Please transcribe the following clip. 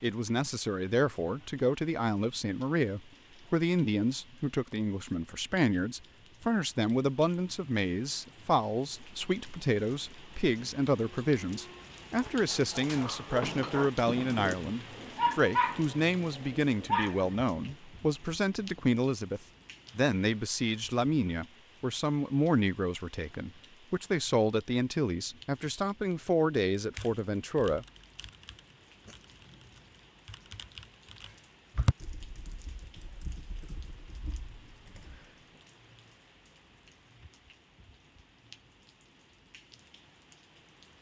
It was necessary, therefore, to go to the island of St. Maria, where the Indians, who took the Englishmen for Spaniards, furnished them with abundance of maize, fowls, sweet potatoes, pigs, and other provisions. After assisting in the suppression of the rebellion in Ireland, Drake, whose name was beginning to be well known, was presented to Queen Elizabeth. Then they besieged La Mina, where some more negroes were taken, which they sold at the Antilles. After stopping 4 days at Fortaventura,